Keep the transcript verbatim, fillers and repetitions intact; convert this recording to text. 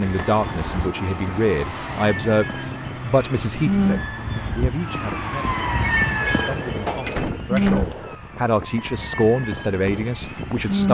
in the darkness in which he had been reared, I observed, but Missus Heathcliff, mm. we have each had a threshold. Had our teacher scorned instead of aiding us, we should start